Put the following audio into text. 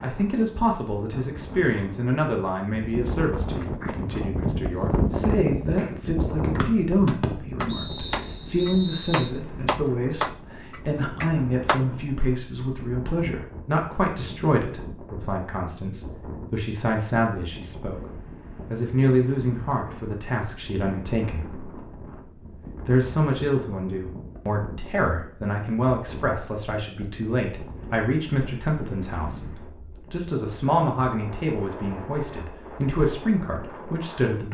I think it is possible that his experience in another line may be of service to you, continued Mr. York. Say, that fits like a key, don't it? He remarked, feeling the scent of it at the waist, and eyeing it from a few paces with real pleasure. Not quite destroyed it, replied Constance, though she sighed sadly as she spoke, as if nearly losing heart for the task she had undertaken. There is so much ill to undo, more terror than I can well express, lest I should be too late. I reached Mr. Templeton's house, just as a small mahogany table was being hoisted into a spring cart which stood at the door.